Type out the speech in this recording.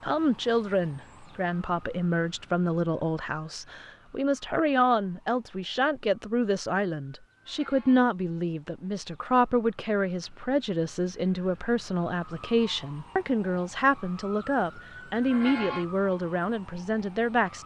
"Come, children." Grandpapa emerged from the little old house. "We must hurry on, else we shan't get through this island." She could not believe that Mr. Cropper would carry his prejudices into a personal application. American girls happened to look up, and immediately whirled around and presented their backs